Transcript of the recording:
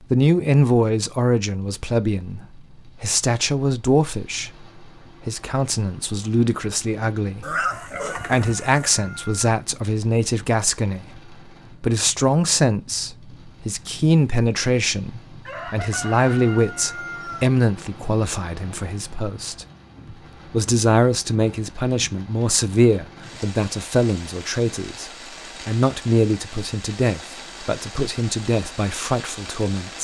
The new envoy's origin was plebeian. His stature was dwarfish. His countenance was ludicrously ugly, and his accent was that of his native Gascony. But his strong sense, his keen penetration, and his lively wit eminently qualified him for his post. Was desirous to make his punishment more severe than that of felons or traitors, and not merely to put him to death, but to put him to death by frightful torments.